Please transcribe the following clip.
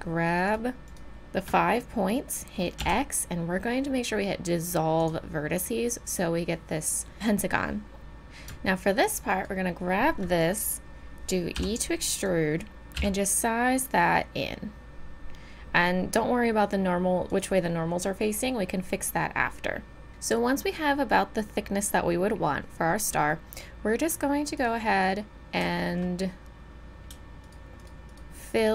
grab the 5 points, hit X, and we're going to make sure we hit dissolve vertices so we get this pentagon. Now for this part, we're going to grab this, do E to extrude, and just size that in. And don't worry about the normal, which way the normals are facing, we can fix that after. So once we have about the thickness that we would want for our star, we're just going to go ahead and